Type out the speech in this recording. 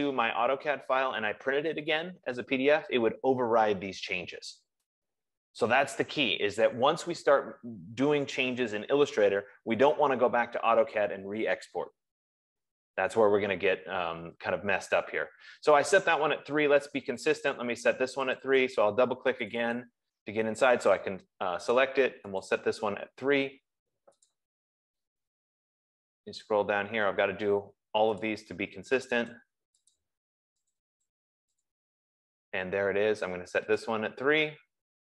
to my AutoCAD file and I printed it again as a PDF, it would override these changes. So that's the key, is that once we start doing changes in Illustrator, we don't want to go back to AutoCAD and re-export. That's where we're going to get kind of messed up here. So I set that one at 3. Let's be consistent. Let me set this one at 3. So I'll double click again to get inside so I can select it, and we'll set this one at 3. You scroll down here. I've got to do all of these to be consistent. And there it is. I'm going to set this one at 3.